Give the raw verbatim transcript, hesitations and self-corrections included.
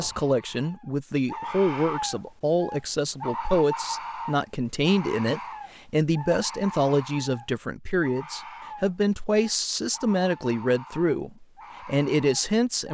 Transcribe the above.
collection with the whole works of all accessible poets not contained in it, and the best anthologies of different periods, have been twice systematically read through, and it is hence